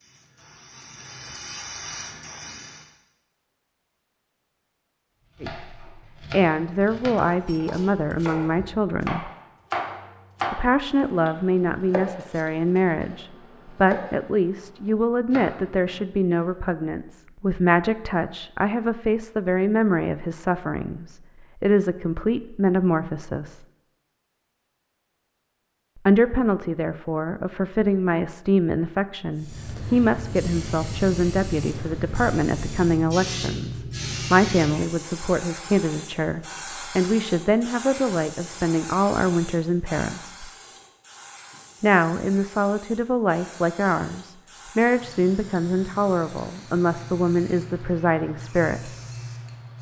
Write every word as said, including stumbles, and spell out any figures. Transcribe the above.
And there will I be a mother among my children. A passionate love may not be necessary in marriage, but, at least, you will admit that there should be no repugnance. With magic touch I have effaced the very memory of his sufferings. It is a complete metamorphosis. Under penalty, therefore, of forfeiting my esteem and affection, he must get himself chosen deputy for the department at the coming elections. My family would support his candidature, and we should then have the delight of spending all our winters in Paris. Now, in the solitude of a life like ours, marriage soon becomes intolerable unless the woman is the presiding spirit.